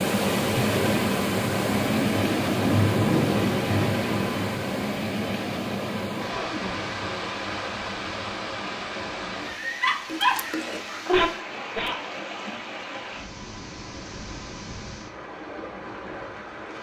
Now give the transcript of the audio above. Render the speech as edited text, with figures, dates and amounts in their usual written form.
(no speech)